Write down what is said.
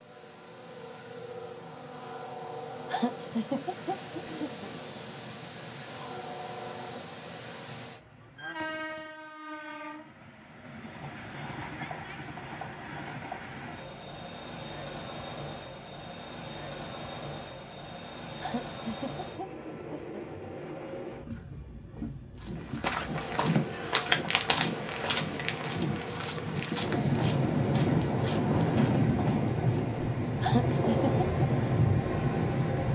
(no speech)